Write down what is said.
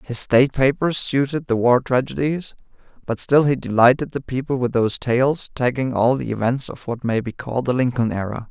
His state papers suited the war tragedies, but still he delighted the people with those tales, tagging all the events of what may be called the Lincoln era.